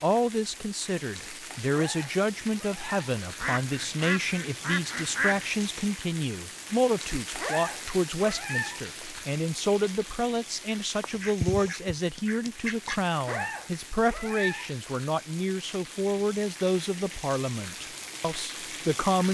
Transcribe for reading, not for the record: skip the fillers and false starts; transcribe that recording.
All this considered, there is a judgment of heaven upon this nation if these distractions continue. Multitudes flocked towards Westminster, and so did the prelates and such of the lords as adhered to the crown. His preparations were not near so forward as those of the Parliament. The Commons